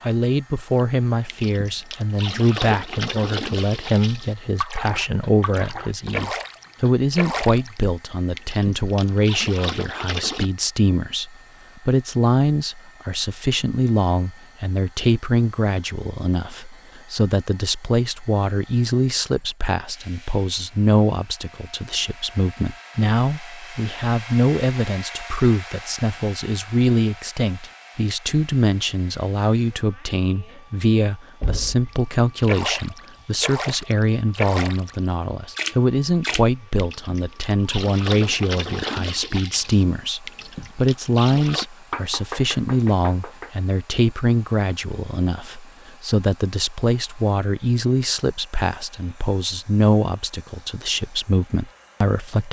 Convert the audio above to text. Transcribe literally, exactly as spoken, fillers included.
I laid before him my fears, and then drew back in order to let him get his passion over at his ease. Though it isn't quite built on the ten to one ratio of your high-speed steamers, but its lines are sufficiently long and their tapering gradual enough so that the displaced water easily slips past and poses no obstacle to the ship's movement. Now, we have no evidence to prove that Sneffels is really extinct. These two dimensions allow you to obtain, via a simple calculation, the surface area and volume of the Nautilus. Though it isn't quite built on the ten to one ratio of your high-speed steamers, but its lines are sufficiently long and their tapering gradual enough so that the displaced water easily slips past and poses no obstacle to the ship's movement. I reflected